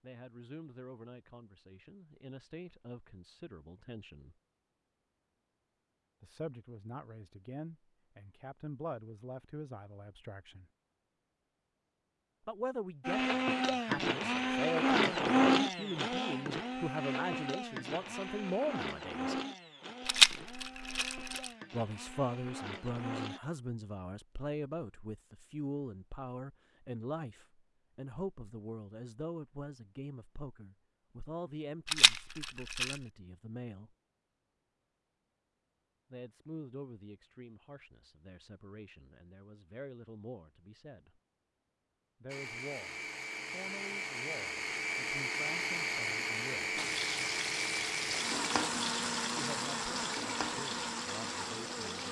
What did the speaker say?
They had resumed their overnight conversation in a state of considerable tension. The subject was not raised again, and Captain Blood was left to his idle abstraction. But whether we get happiness, human beings who have imaginations want something more nowadays. While these fathers and brothers and husbands of ours play about with the fuel and power and life and hope of the world as though it was a game of poker, with all the empty, unspeakable solemnity of the male. They had smoothed over the extreme harshness of their separation, and there was very little more to be said. There was war, family war, between France and Spain and Europe. We had not observation of the